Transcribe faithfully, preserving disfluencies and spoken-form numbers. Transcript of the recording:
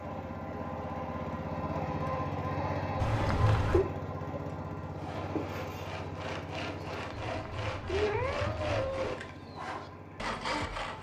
(no speech)